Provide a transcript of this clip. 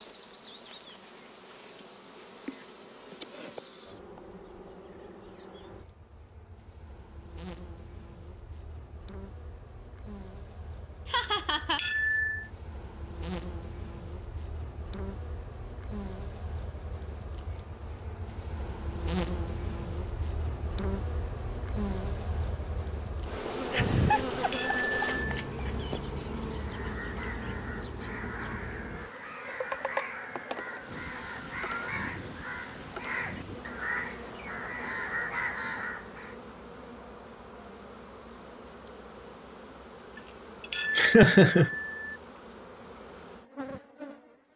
(no speech)